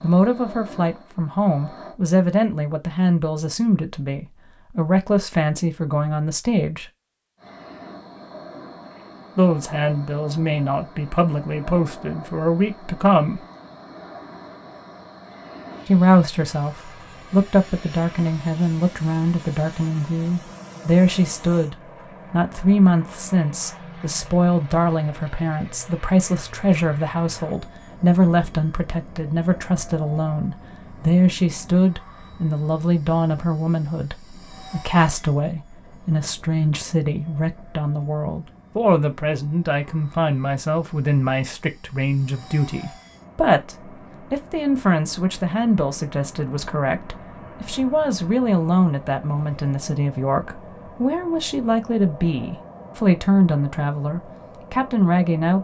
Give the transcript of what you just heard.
The motive of her flight from home was evidently what the handbills assumed it to be, a reckless fancy for going on the stage. "Those handbills may not be publicly posted for a week to come." She roused herself, looked up at the darkening heaven, looked round at the darkening view. There she stood, not 3 months since, the spoiled darling of her parents, the priceless treasure of the household, never left unprotected, never trusted alone. There she stood, in the lovely dawn of her womanhood, a castaway in a strange city, wrecked on the world. "For the present, I confine myself within my strict range of duty." But if the inference which the handbill suggested was correct, if she was really alone at that moment in the city of York, where was she likely to be? Fully turned on the traveler, Captain Wragge now